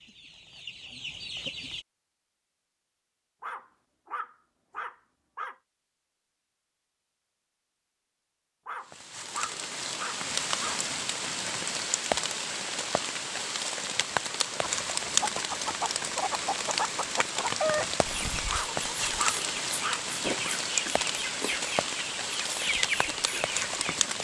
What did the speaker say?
(no speech)